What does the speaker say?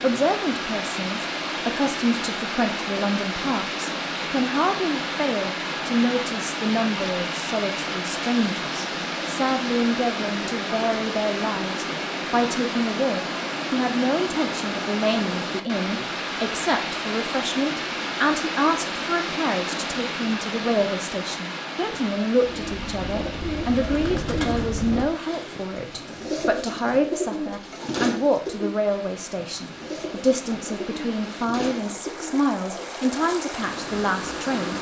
Observant persons, accustomed to frequent the London parks, can hardly fail to notice the number of solitary strangers, sadly endeavouring to vary their lives by taking a walk, who have no intention of remaining at the inn, except for refreshment, and he asked for a carriage to take him to the railway station. The gentlemen looked at each other, and agreed that there was no help for it but to hurry the supper and walk to the railway station, a distance of between 5 and 6 miles, in time to catch the last train.